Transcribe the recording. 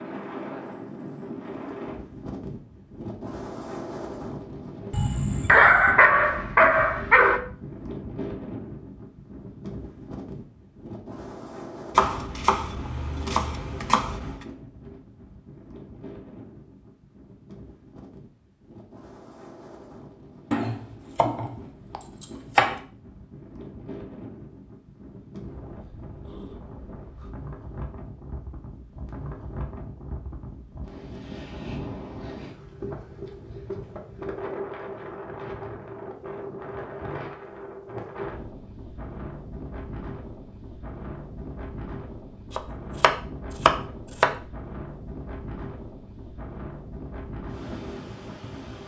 (no speech)